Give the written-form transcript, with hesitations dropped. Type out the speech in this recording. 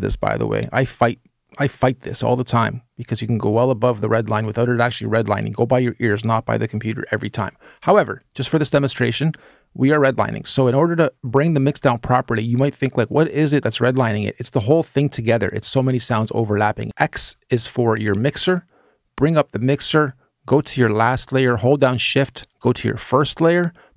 this, by the way. I fight this all the time because you can go well above the red line without it actually redlining. Go by your ears, not by the computer every time. However, just for this demonstration, we are redlining. So in order to bring the mix down properly, you might think like, what is it that's redlining it? It's the whole thing together. It's so many sounds overlapping. X is for your mixer. Bring up the mixer, go to your last layer, hold down Shift, go to your first layer,